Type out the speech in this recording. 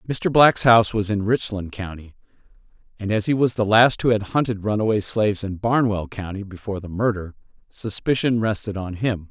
Mr. Black's house was in Richland County, and as he was the last who had hunted runaway slaves in Barnwell County before the murder, suspicion rested on him.